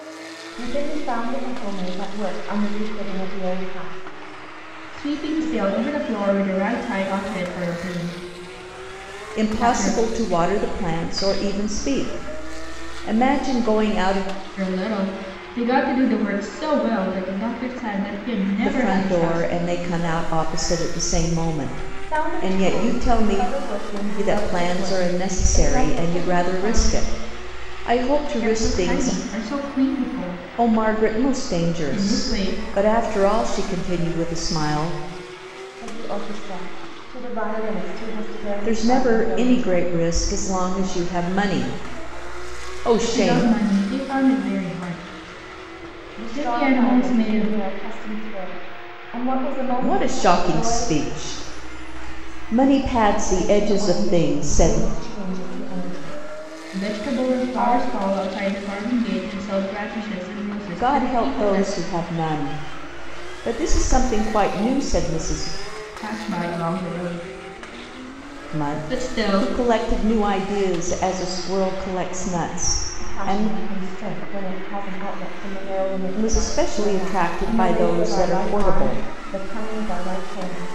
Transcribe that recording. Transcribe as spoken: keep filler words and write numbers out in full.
This is found in the formula that work on the roof fitting of the old house. Sweeping the sill over the floor with the right side outlet for a broom. Impossible to water the plants or even speak. Imagine going out after a little. They got to do the work so well that the doctor said that he had never the front door and they come out opposite at the same moment. And yet you tell me that plans are unnecessary and you'd rather risk it. I hope to risk things. So clean before. Oh, Margaret, most dangerous. But after all, she continued with a smile, there's never any great risk as long as you have money. Oh, shame. Without money, they found it very hard. The animals made it. What a shocking speech. Money pads the edges of things, said vegetable and flowers fall outside the garden gate and sell radishes and roses. God help those who have none. But this is something quite new, said Missus Passed by along the road. Mud, but still, who collected new ideas as a squirrel collects nuts, and was especially attracted by those that are portable.